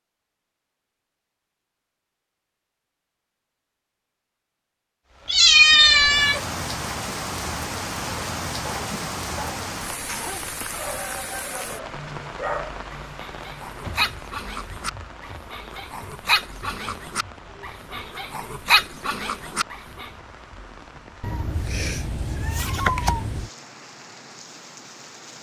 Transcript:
(no speech)